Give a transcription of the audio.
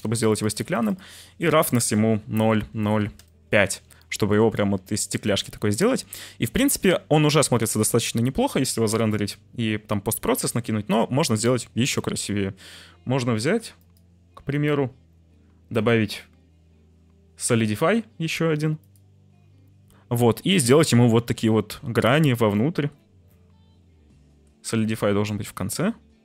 чтобы сделать его стеклянным, и roughness ему 0,05, чтобы его прям вот из стекляшки такой сделать. И, в принципе, он уже смотрится достаточно неплохо, если его зарендерить и там постпроцесс накинуть, но можно сделать еще красивее. Можно взять, к примеру, добавить Solidify еще один. Вот, и сделать ему вот такие вот грани вовнутрь. Solidify должен быть в конце.